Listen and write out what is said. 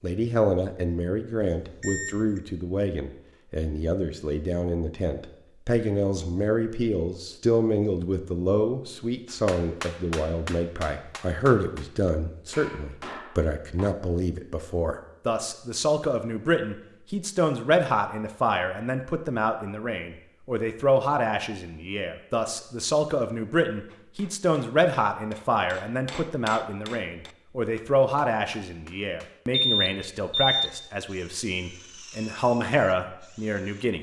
Lady Helena and Mary Grant withdrew to the wagon, and the others lay down in the tent. Paganel's merry peals still mingled with the low, sweet song of the wild magpie. I heard it was done, certainly, but I could not believe it before. Thus, the Salka of New Britain heat stones red hot in the fire and then put them out in the rain, or they throw hot ashes in the air. Thus, the Salka of New Britain heat stones red hot in the fire and then put them out in the rain, or they throw hot ashes in the air. Making rain is still practiced, as we have seen in Halmahera near New Guinea.